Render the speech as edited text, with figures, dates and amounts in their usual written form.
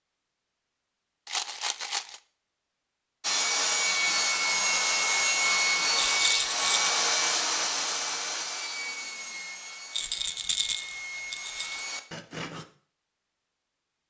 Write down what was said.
(no speech)